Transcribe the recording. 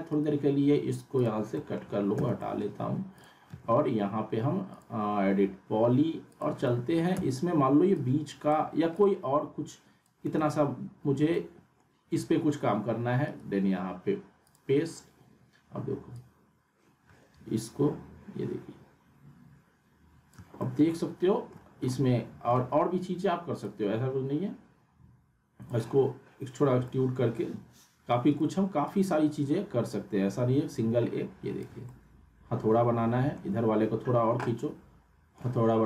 थोड़ी देर के लिए इसको यहाँ से कट कर लूँगा, हटा लेता हूँ। और यहाँ पे हम एडिट पॉली और चलते हैं इसमें। मान लो ये बीच का या कोई और कुछ इतना सा मुझे इस पे कुछ काम करना है, देन यहाँ पे पेस्ट। अब देखो इसको, ये देखिए, अब देख सकते हो इसमें और भी चीज़ें आप कर सकते हो, ऐसा कुछ नहीं है। इसको थोड़ा एक्सट्रूड करके काफ़ी सारी चीज़ें कर सकते हैं, ऐसा नहीं है सिंगल एक। ये देखिए हथौड़ा बनाना है, इधर वाले को थोड़ा और खींचो, हथौड़ा